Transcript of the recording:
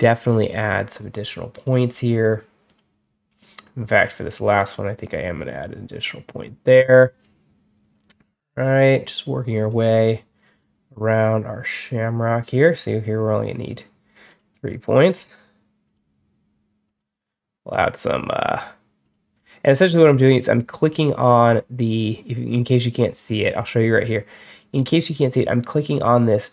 definitely add some additional points here. In fact, for this last one, I think I am going to add an additional point there. All right, just working our way around our shamrock here. So here we're only going to need 3 points. We'll add some, and essentially what I'm doing is I'm clicking on the, in case you can't see it, I'll show you right here. In case you can't see it, I'm clicking on this